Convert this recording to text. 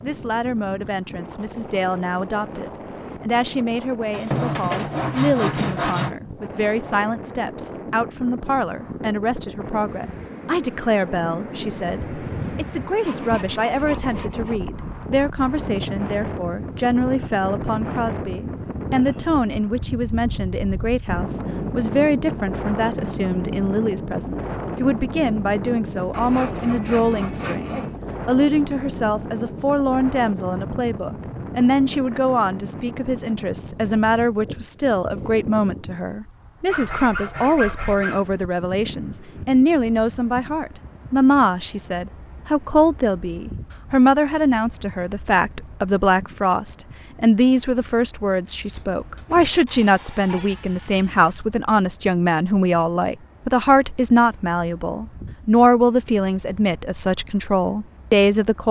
This latter mode of entrance Mrs. Dale now adopted, and as she made her way into the hall, Lily came upon her, with very silent steps, out from the parlour, and arrested her progress. "I declare, Belle," she said, "it's the greatest rubbish I ever attempted to read." Their conversation, therefore, generally fell upon Crosbie, and the tone in which he was mentioned in the great house was very different from that assumed in Lily's presence. He would begin by doing so almost in a drolling strain, alluding to herself as a forlorn damsel in a play book, and then she would go on to speak of his interests as a matter which was still of great moment to her. "Mrs. Crump is always poring over the Revelations, and nearly knows them by heart. Mamma," she said, "how cold they'll be!" Her mother had announced to her the fact of the black frost, and these were the first words she spoke. "Why should she not spend a week in the same house with an honest young man whom we all like?" But the heart is not malleable, nor will the feelings admit of such control. Days of the